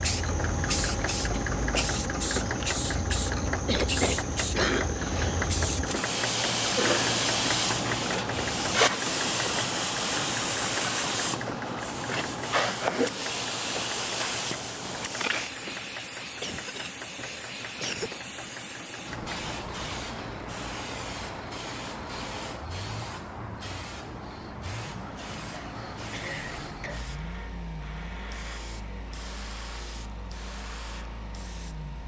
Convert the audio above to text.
(no speech)